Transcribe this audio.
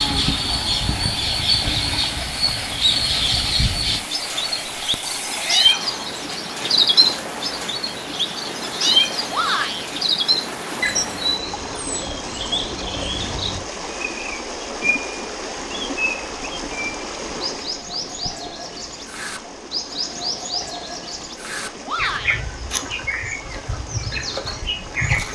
(no speech)